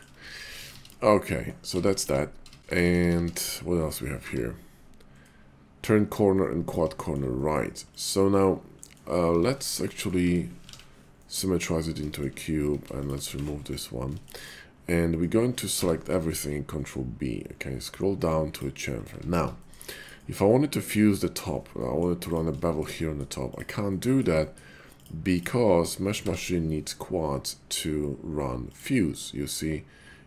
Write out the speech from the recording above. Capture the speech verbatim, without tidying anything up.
Okay, so that's that. And what else we have here? Turn corner and quad corner right. So now uh, let's actually symmetrize it into a cube, and let's remove this one. And we're going to select everything in Control B. Okay, scroll down to a chamfer. Now, if I wanted to fuse the top, I wanted to run a bevel here on the top, I can't do that because Mesh Machine needs quads to run fuse. You see,